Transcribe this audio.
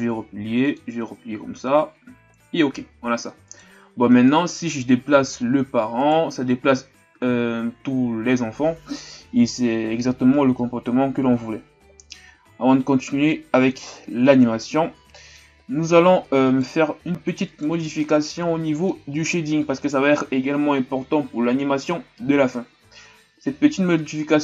je vais replier comme ça, et ok, voilà ça. Bon, maintenant, si je déplace le parent, ça déplace tous les enfants, et c'est exactement le comportement que l'on voulait. Avant de continuer avec l'animation, nous allons faire une petite modification au niveau du shading, parce que ça va être également important pour l'animation de la fin. Cette petite modification